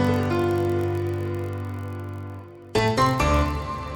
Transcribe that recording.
(no speech)